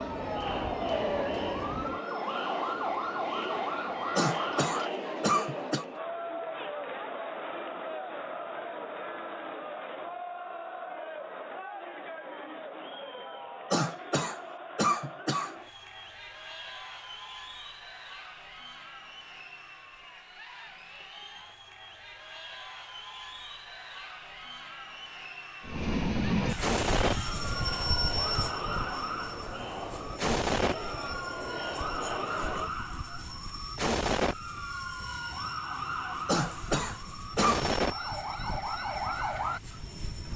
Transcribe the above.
(no speech)